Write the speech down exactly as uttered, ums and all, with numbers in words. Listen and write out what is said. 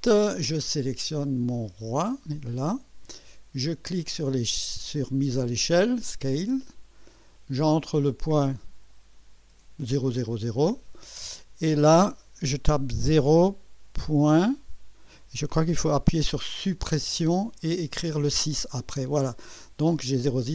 je sélectionne mon roi, là, je clique sur, les, sur mise à l'échelle, scale, j'entre le point zéro zéro zéro, et là, je tape zéro point, je crois qu'il faut appuyer sur suppression et écrire le six après, voilà, donc j'ai zéro